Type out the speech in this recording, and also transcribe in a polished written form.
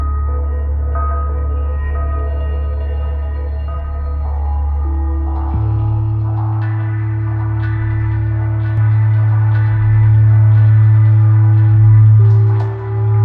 (no speech)